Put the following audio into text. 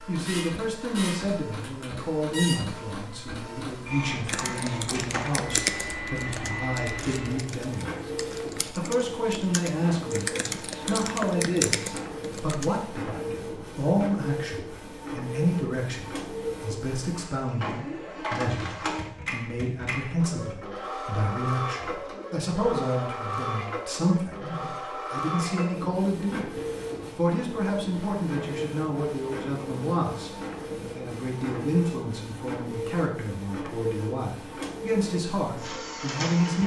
You see, the first thing they said to me when I called in my clients who were reaching for a big house that I didn't meet them with, the first question they asked me was not how I did, but what did I do? All action in any direction is best expounded, measured, and made apprehensible by reaction. I suppose I ought to have done something. I didn't see any call to do it. For it is perhaps important that you should know what the old gentleman was. He had a great deal of influence in forming the character of my poor dear wife, against his heart, and having his